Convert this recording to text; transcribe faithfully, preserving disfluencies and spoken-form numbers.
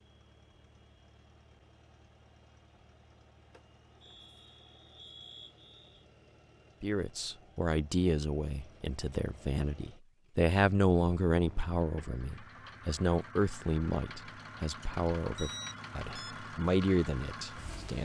Spirits or ideas away into their vanity. They have no longer any power over me, as no earthly might has power over God. Mightier than it